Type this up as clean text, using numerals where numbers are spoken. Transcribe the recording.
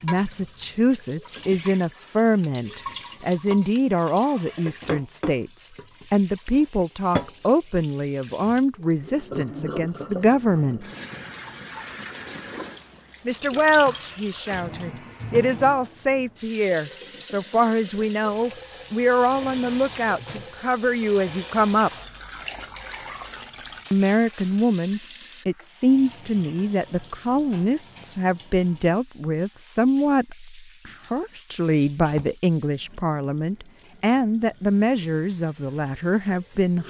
Massachusetts is in a ferment, as indeed are all the eastern states, and the people talk openly of armed resistance against the government. "Mr. Welch," he shouted, "it is all safe here. So far as we know, we are all on the lookout to cover you as you come up." American woman, it seems to me that the colonists have been dealt with somewhat harshly by the English Parliament, and that the measures of the latter have been